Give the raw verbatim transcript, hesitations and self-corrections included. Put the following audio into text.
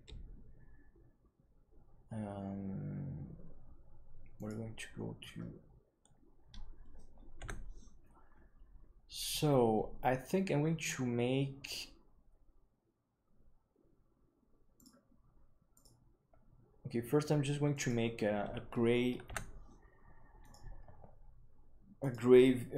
Um, we're going to go to, so I think I'm going to make, okay, first I'm just going to make a, a gray, a gray